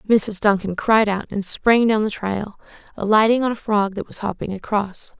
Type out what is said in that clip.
Mrs. Duncan cried out and sprang down the trail, alighting on a frog that was hopping across.